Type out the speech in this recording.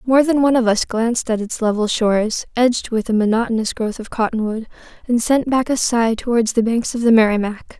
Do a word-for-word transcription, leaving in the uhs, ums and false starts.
More than one of us glanced at its level shores, edged with a monotonous growth of cottonwood, and sent back a sigh towards the banks of the Merrimack.